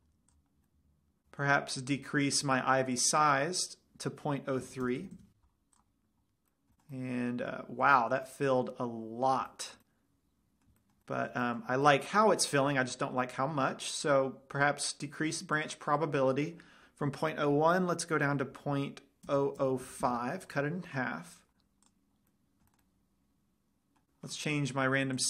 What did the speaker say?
Perhaps decrease my ivy size to 0.03. And wow, that filled a lot. But I like how it's filling, I just don't like how much. So perhaps decrease branch probability from 0.01, let's go down to 0.005, cut it in half. Let's change my random